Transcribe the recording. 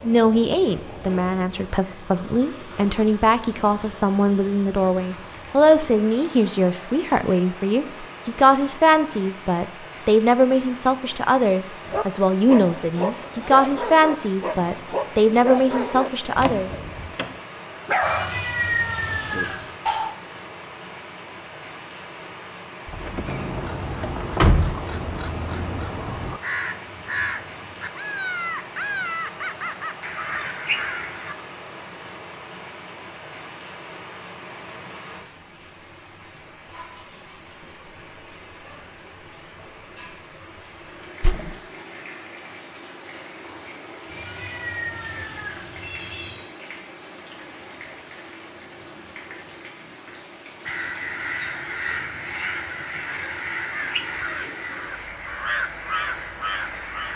No, he ain't, the man answered pleasantly, and turning back he called to someone within the doorway. Hello, Sydney, here's your sweetheart waiting for you. He's got his fancies, but they've never made him selfish to others, as well you know, Sydney. He's got his fancies, but they've never made him selfish to others.